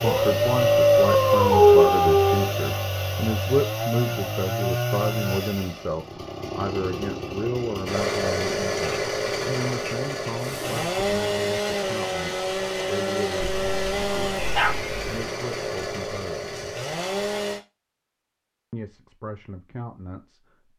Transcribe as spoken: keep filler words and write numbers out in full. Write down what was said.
Walker glanced the slight frown spotted his features, and his lips moved as though he was striving within himself, either against real or imaginary evil. And in the same calm, expression of countenance,